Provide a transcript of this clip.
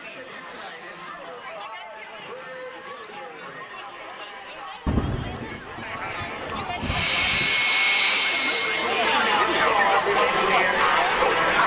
(no speech)